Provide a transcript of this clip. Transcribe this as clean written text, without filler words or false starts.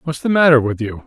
What's the matter with you?